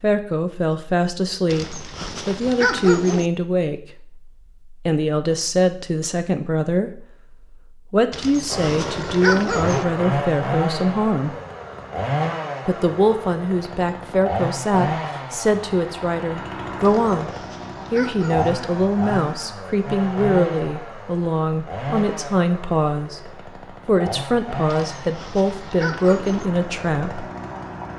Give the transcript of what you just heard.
Ferko fell fast asleep, but the other two remained awake. And the eldest said to the second brother, "What do you say to doing our brother Ferko some harm?" But the wolf on whose back Ferko sat said to its rider, "Go on." Here he noticed a little mouse creeping wearily along on its hind paws, for its front paws had both been broken in a trap.